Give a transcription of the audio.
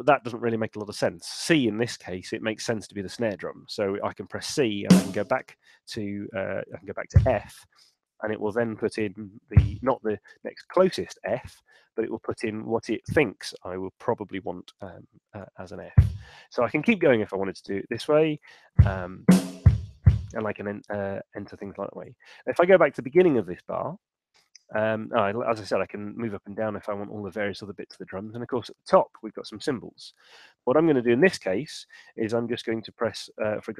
that doesn't really make a lot of sense. C in this case, it makes sense to be the snare drum. So I can press C and I can go back to F, and it will then put in not the next closest F, but it will put in what it thinks I will probably want as an F. So I can keep going if I wanted to do it this way, and I can enter things like that way. If I go back to the beginning of this bar, as I said, I can move up and down if I want all the various other bits of the drums. And of course, at the top, we've got some cymbals. What I'm going to do in this case is I'm just going to press, for